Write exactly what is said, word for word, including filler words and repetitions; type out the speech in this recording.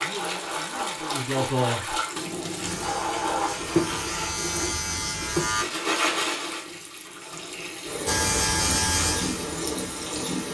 gioco